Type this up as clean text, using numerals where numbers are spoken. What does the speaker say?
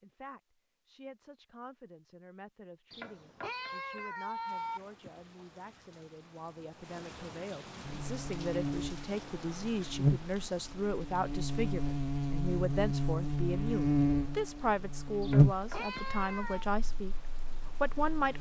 In fact, she had such confidence in her method of treating it that she would not have Georgia and me vaccinated while the epidemic prevailed, insisting that if we should take the disease, she could nurse us through it without disfigurement, and we would thenceforth be immune. This private school there was, at the time of which I speak, what one might